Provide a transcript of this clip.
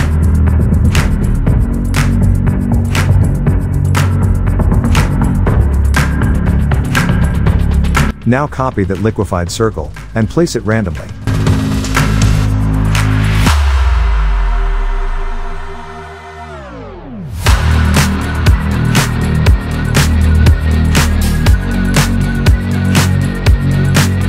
Now copy that liquefied circle, and place it randomly.